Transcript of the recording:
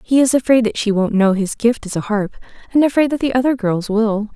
He is afraid that she won't know his gift is a harp, and afraid that the other girls will.